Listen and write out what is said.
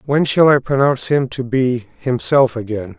When shall I pronounce him to be himself again?